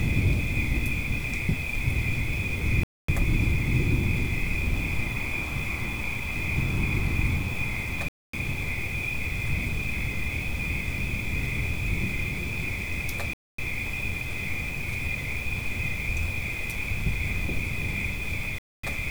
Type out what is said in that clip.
(no speech)